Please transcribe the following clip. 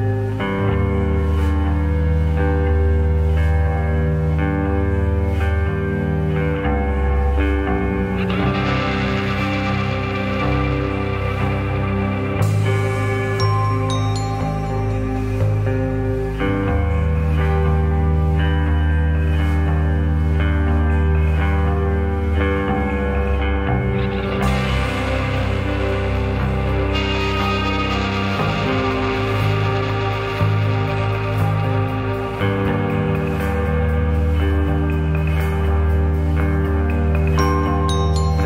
(no speech)